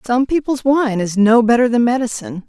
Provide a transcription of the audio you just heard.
Some people's wine is no better than medicine.